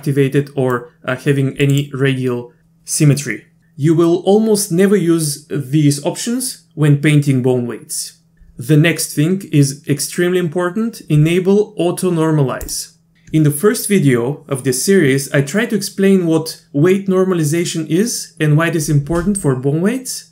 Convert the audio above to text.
activated or having any radial symmetry. You will almost never use these options when painting bone weights. The next thing is extremely important: enable auto-normalize. In the first video of this series, I tried to explain what weight normalization is and why it is important for bone weights.